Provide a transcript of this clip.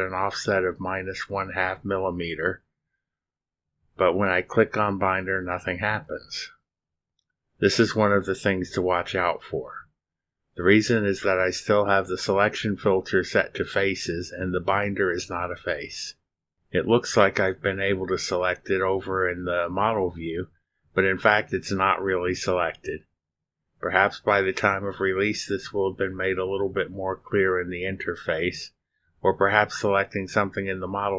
an offset of -1/2 millimeter. But when I click on binder, nothing happens. This is one of the things to watch out for. The reason is that I still have the selection filter set to faces and the binder is not a face. It looks like I've been able to select it over in the model view, but in fact it's not really selected. Perhaps by the time of release this will have been made a little bit more clear in the interface, or perhaps selecting something in the model